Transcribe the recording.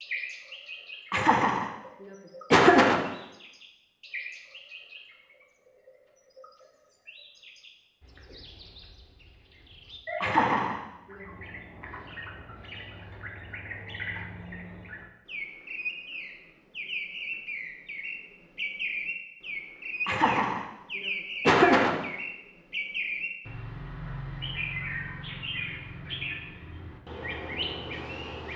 (no speech)